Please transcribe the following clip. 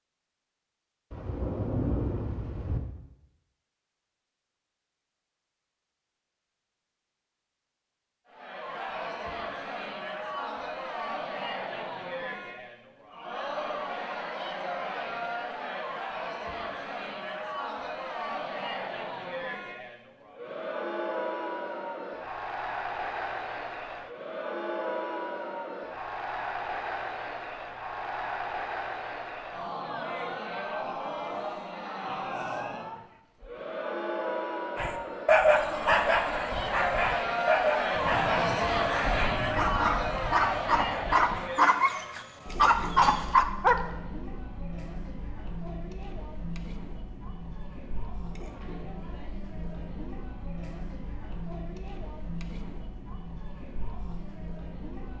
(no speech)